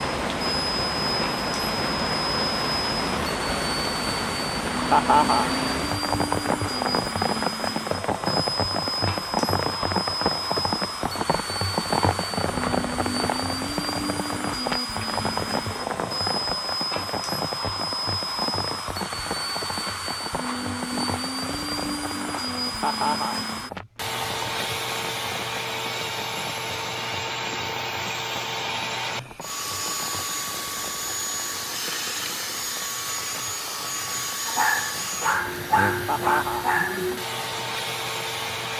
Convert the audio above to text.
(no speech)